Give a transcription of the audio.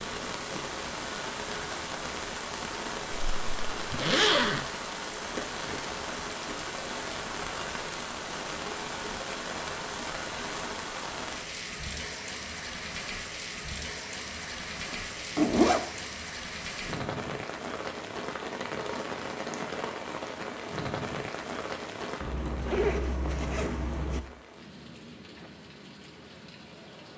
(no speech)